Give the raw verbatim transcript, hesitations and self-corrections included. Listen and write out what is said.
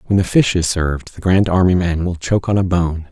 When the fish is served, the Grand Army Man will choke on a bone.